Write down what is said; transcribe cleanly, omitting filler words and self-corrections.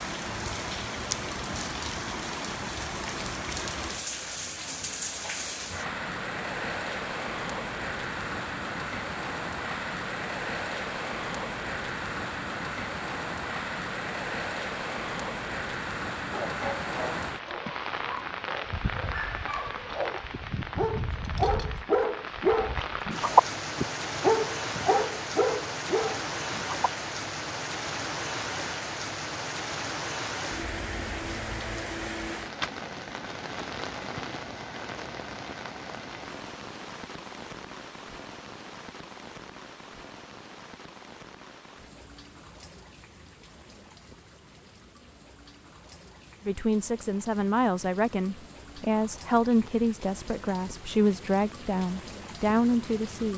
"Between 6 and 7 miles, I reckon," as, held in Kitty's desperate grasp, she was dragged down into the sea.